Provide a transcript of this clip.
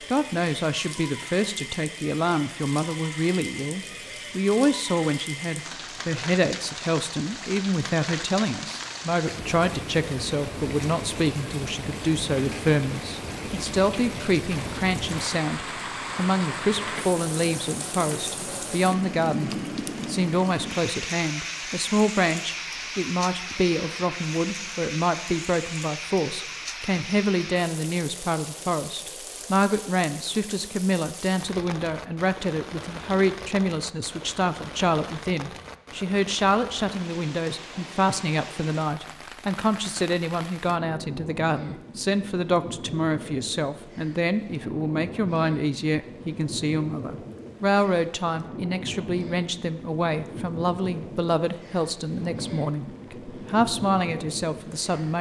God knows I should be the first to take the alarm if your mother were really ill. We always saw when she had her headaches at Helston, even without her telling us. Margaret tried to check herself, but would not speak until she could do so with firmness. A stealthy, creeping, cranching sound among the crisp fallen leaves of the forest, beyond the garden, seemed almost close at hand. A small branch, it might be of rotten wood, or it might be broken by force, came heavily down in the nearest part of the forest. Margaret ran, swift as Camilla, down to the window and rapped at it with a hurried tremulousness which startled Charlotte within. She heard Charlotte shutting the windows and fastening up for the night. Unconscious that anyone had gone out into the garden. Send for the doctor tomorrow for yourself, and then, if it will make your mind easier, he can see your mother. Railroad time inexorably wrenched them away from lovely, beloved Helston the next morning. Half smiling at herself for the sudden